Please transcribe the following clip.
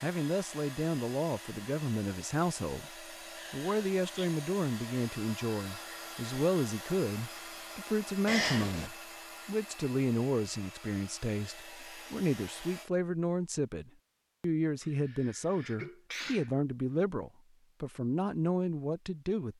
Having thus laid down the law for the government of his household, the worthy Estramaduran began to enjoy, as well as he could, the fruits of matrimony, which to Leonora's inexperienced taste were neither sweet-flavored nor insipid. The few years he had been a soldier, he had learned to be liberal, but from not knowing what to do with